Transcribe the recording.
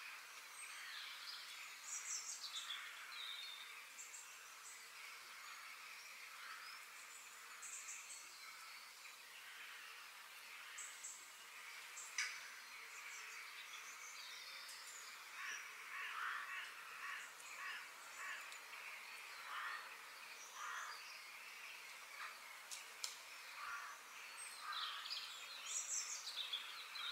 (no speech)